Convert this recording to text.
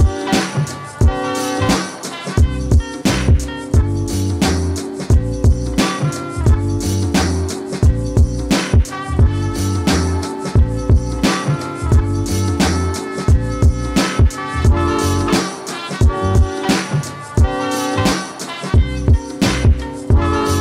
(no speech)